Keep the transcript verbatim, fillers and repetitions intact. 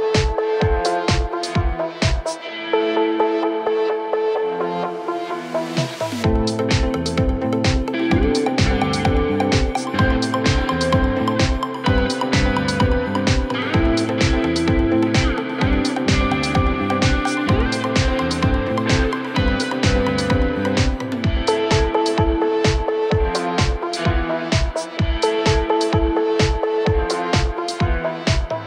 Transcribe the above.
(no speech)